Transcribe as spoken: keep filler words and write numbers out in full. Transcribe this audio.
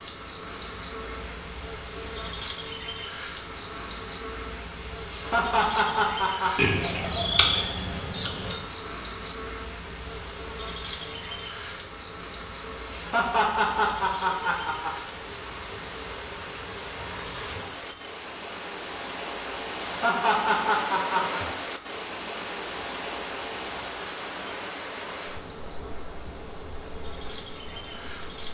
(no speech)